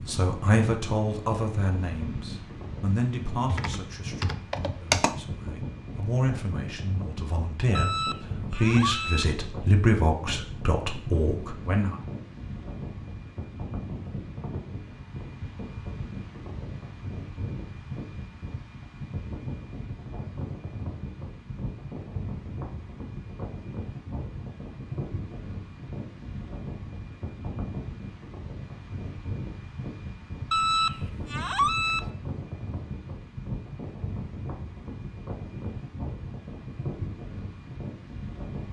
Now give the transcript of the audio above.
So Ivor told other their names, and then departed Sir Tristram his way. For more information or to volunteer, please visit LibriVox.org.